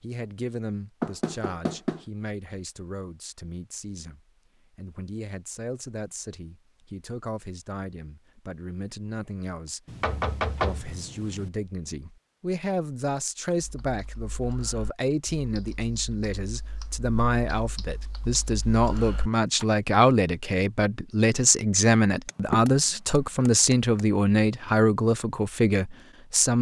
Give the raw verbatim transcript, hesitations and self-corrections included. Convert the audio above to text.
he had given them this charge, he made haste to Rhodes to meet Caesar. And when he had sailed to that city, he took off his diadem, but remitted nothing else of his usual dignity. We have thus traced back the forms of eighteen of the ancient letters to the Maya alphabet. This does not look much like our letter K, but let us examine it. The others took from the center of the ornate hieroglyphical figure some